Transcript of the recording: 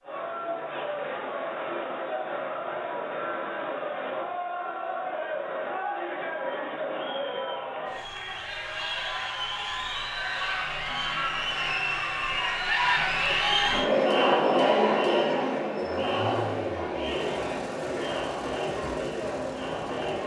(no speech)